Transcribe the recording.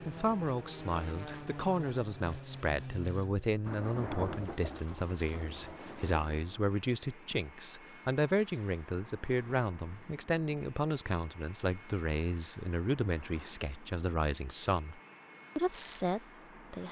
When Farmer Oak smiled, the corners of his mouth spread till they were within an unimportant distance of his ears. His eyes were reduced to chinks, and diverging wrinkles appeared round them, extending upon his countenance like the rays in a rudimentary sketch of the rising sun. I would have said they